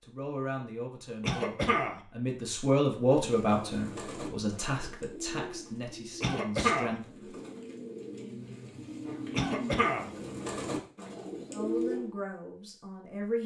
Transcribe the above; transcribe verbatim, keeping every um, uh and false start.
To row around the overturned boat amid the swirl of water about her was a task that taxed Nettie's skill and strength. Golden groves on every